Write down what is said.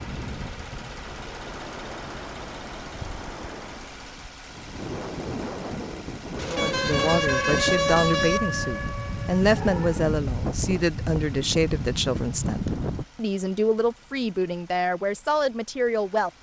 The water, but she'd donned her bathing suit and left Mademoiselle alone, seated under the shade of the children's tent. And do a little freebooting there, where solid material wealth